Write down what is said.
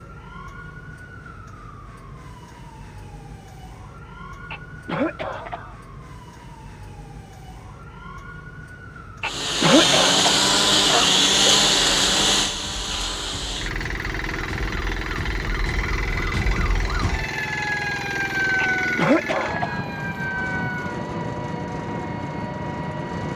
(no speech)